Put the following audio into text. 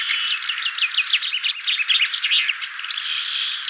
(no speech)